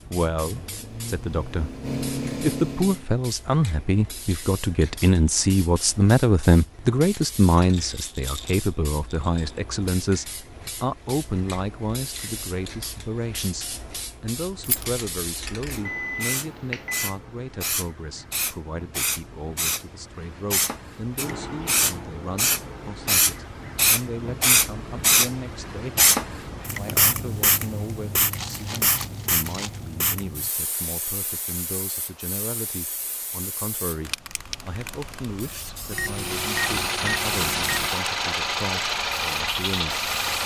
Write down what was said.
"Well," said the doctor, "if the poor fellow's unhappy, you've got to get in and see what's the matter with him. The greatest minds, as they are capable of the highest excellences, are open likewise to the greatest aberrations, and those who travel very slowly may yet make far greater progress, provided they keep always to the straight road, than those who, when they run, or sight it." "And they let me come up here next day. My uncle was nowhere to see him." "A mind to be in any respect more perfect than those of the generality. On the contrary, I have often wished that I were used to some other contemplative thought or experience.